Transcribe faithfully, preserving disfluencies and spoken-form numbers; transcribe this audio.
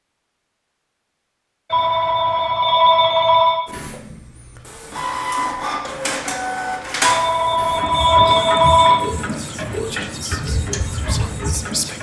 (no speech)